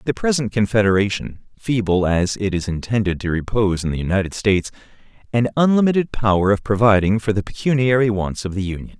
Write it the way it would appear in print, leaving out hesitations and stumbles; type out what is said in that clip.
The present Confederation, feeble as it is intended to repose in the United States, and unlimited power of providing for the pecuniary wants of the Union.